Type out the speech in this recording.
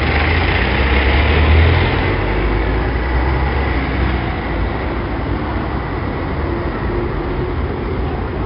(no speech)